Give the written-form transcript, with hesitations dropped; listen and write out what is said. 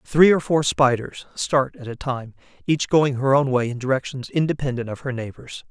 3 or 4 spiders start at a time, each going her own way in directions independent of her neighbors.